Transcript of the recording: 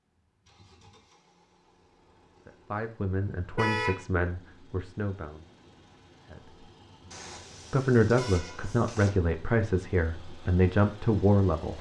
That 5 women and 26 men were snowbound. Governor Douglas could not regulate prices here, and they jumped to war level.